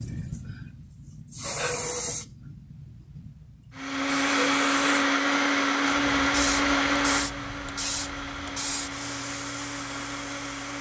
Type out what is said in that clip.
(no speech)